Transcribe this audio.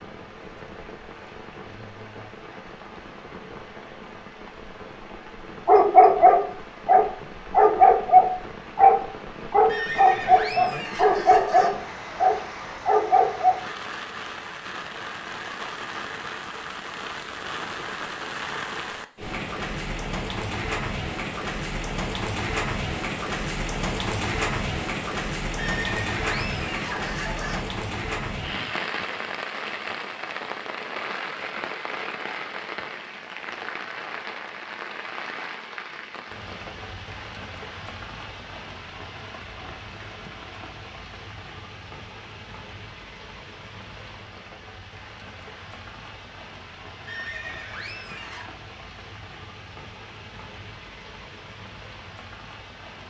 (no speech)